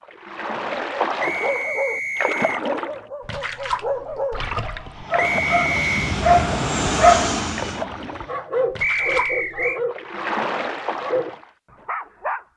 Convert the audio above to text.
(no speech)